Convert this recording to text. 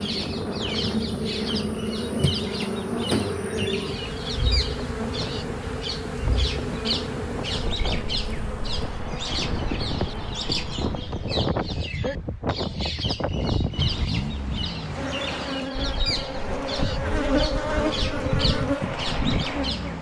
(no speech)